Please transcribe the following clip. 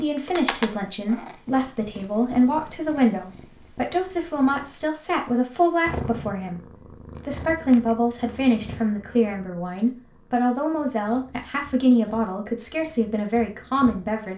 He had finished his luncheon, left the table, and walked to the window, but Joseph Wilmot still sat with a full glass before him. The sparkling bubbles had vanished from the clear amber wine, but although Moselle, at half a guinea a bottle, could scarcely have been a very common beverage